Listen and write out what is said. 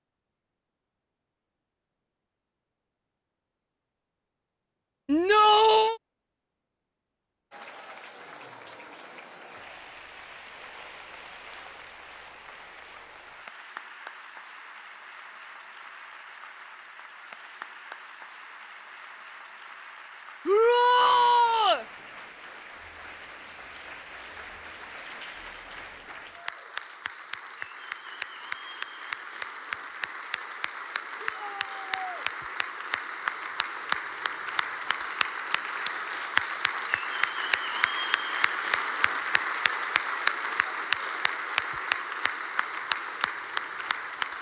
No!